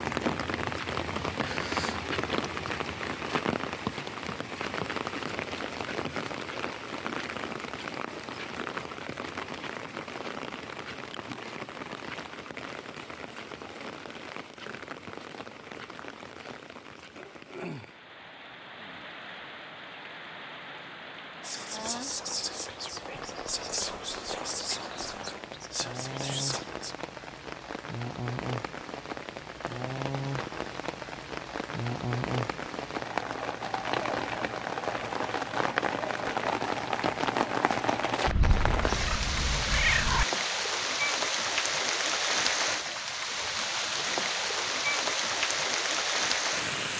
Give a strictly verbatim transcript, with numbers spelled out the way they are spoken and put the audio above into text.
(no speech)